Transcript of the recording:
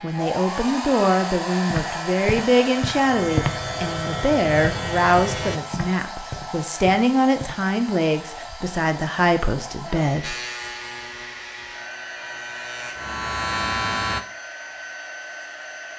When they opened the door, the room looked very big and shadowy, and the bear, roused from its nap, was standing on its hind legs beside the high-posted bed.